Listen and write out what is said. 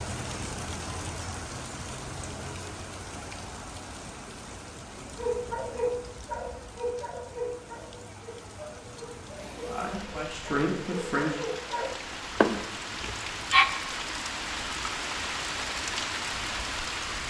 By strength of friendship.